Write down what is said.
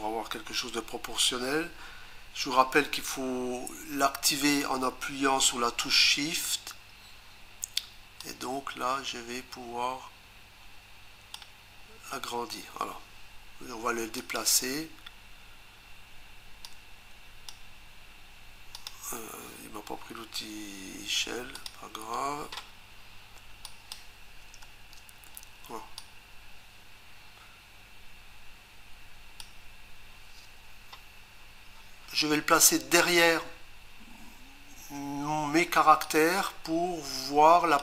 pour avoir quelque chose de proportionnel. Je vous rappelle qu'il faut l'activer en appuyant sur la touche Shift. Et donc là, je vais pouvoir agrandir. Voilà. Et on va le déplacer. Il m'a pas pris l'outil échelle, pas grave. Voilà. Je vais le placer derrière mes caractères pour voir la